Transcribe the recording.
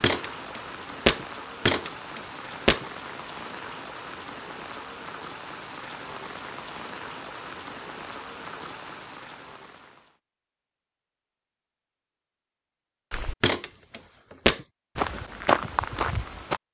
(no speech)